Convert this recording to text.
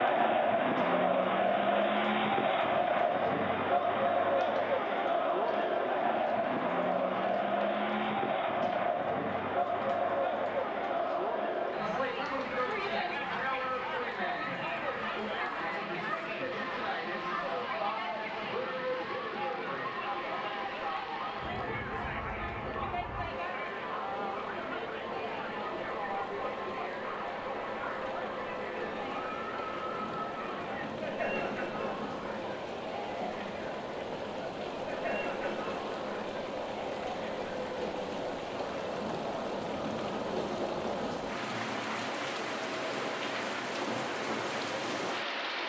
(no speech)